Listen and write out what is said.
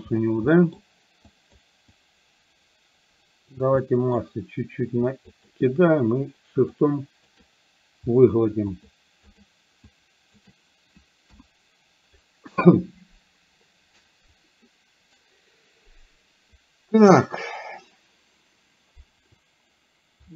что не удаем. Давайте массы чуть-чуть накидаем и шифтом выгладим. Так.